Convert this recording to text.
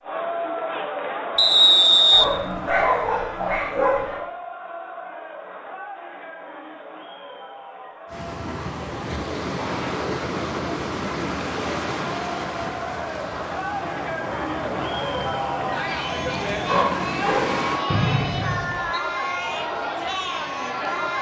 (no speech)